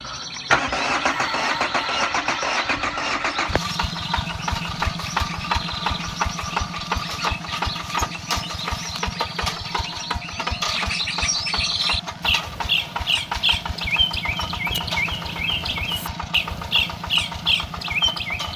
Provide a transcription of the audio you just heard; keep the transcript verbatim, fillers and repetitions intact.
(no speech)